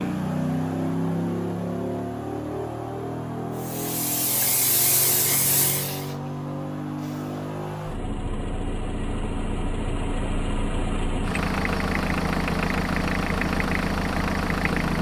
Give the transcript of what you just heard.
(no speech)